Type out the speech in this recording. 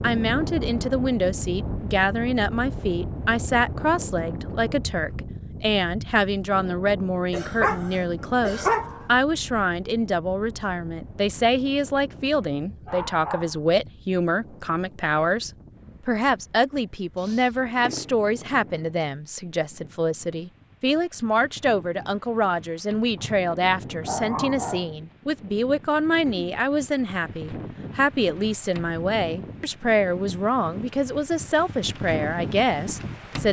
I mounted into the window seat, gathering up my feet. I sat cross-legged like a Turk, and, having drawn the red moreen curtain nearly close, I was shrined in double retirement. They say he is like Fielding. They talk of his wit, humor, comic powers. "Perhaps ugly people never have stories happen to them," suggested Felicity. Felix marched over to Uncle Roger's, and we trailed after, scenting a scene. With Bewick on my knee, I was then happy at least in my way. His prayer was wrong because it was a selfish prayer, I guess, said